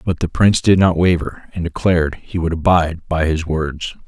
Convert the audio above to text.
But the prince did not waver and declared he would abide by his words.